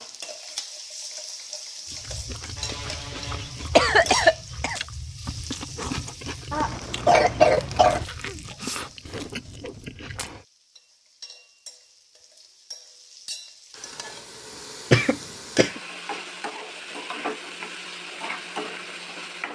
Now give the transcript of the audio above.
(no speech)